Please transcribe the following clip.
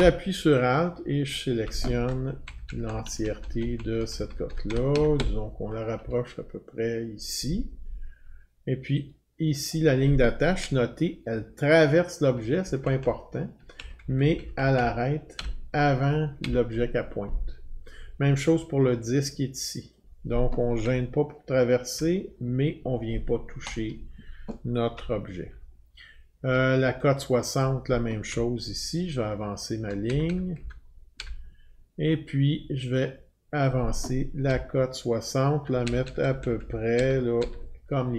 J'appuie sur Alt et je sélectionne l'entièreté de cette cote-là. Disons qu'on la rapproche à peu près ici. Et puis, ici, la ligne d'attache, notez, elle traverse l'objet, c'est pas important, mais elle arrête avant l'objet qu'elle pointe. Même chose pour le disque qui est ici. Donc, on ne gêne pas pour traverser, mais on ne vient pas toucher notre objet. La cote 60, la même chose ici. Je vais avancer ma ligne. Et puis, je vais avancer la cote 60, la mettre à peu près là, comme